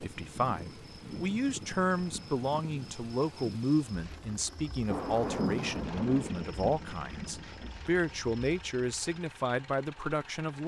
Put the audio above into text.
55, we use terms belonging to local movement in speaking of alteration and movement of all kinds. Spiritual nature is signified by the production of